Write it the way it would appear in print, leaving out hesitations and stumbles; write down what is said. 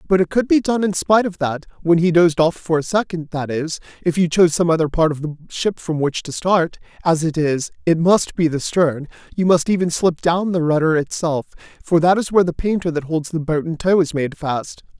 But it could be done in spite of that, when he dozed off for a second, that is, if you chose some other part of the ship from which to start. As it is, it must be the stern. You must even slip down the rudder itself, for that is where the painter that holds the boat in tow is made fast.